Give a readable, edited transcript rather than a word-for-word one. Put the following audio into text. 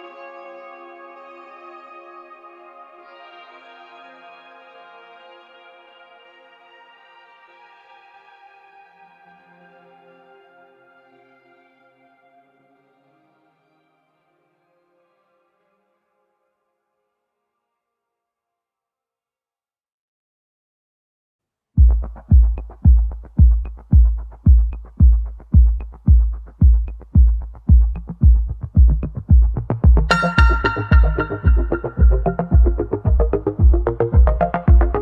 (no speech)